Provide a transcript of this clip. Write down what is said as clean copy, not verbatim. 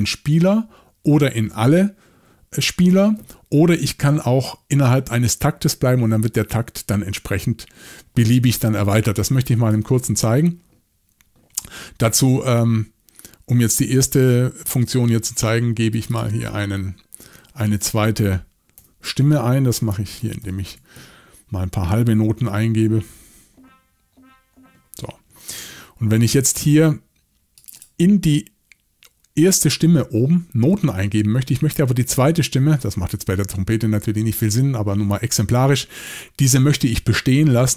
Spieler oder in alle Spieler, oder ich kann auch innerhalb eines Taktes bleiben und dann wird der Takt dann entsprechend beliebig dann erweitert. Das möchte ich mal im Kurzen zeigen. Dazu, um jetzt die erste Funktion hier zu zeigen, gebe ich mal hier eine zweite Stimme ein. Das mache ich hier, indem ich mal ein paar halbe Noten eingebe. So. Und wenn ich jetzt hier in die erste Stimme oben Noten eingeben möchte, ich möchte aber die zweite Stimme, das macht jetzt bei der Trompete natürlich nicht viel Sinn, aber nur mal exemplarisch, diese möchte ich bestehen lassen.